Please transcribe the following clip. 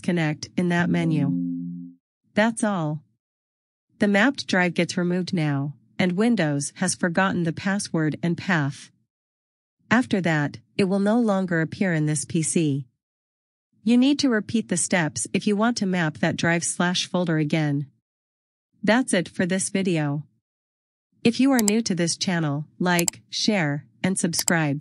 Connect in that menu. That's all. The mapped drive gets removed now, and Windows has forgotten the password and path. After that, it will no longer appear in this PC. You need to repeat the steps if you want to map that drive/folder again. That's it for this video. If you are new to this channel, like, share, and subscribe.